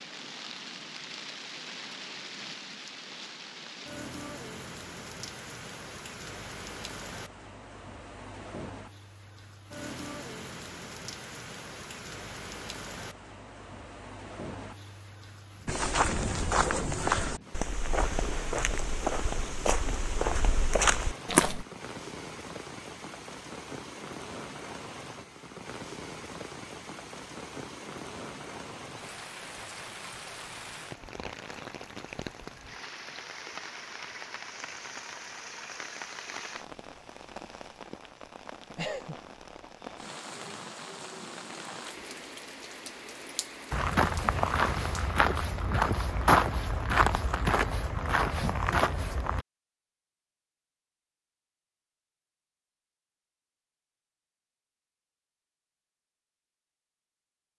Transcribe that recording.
(no speech)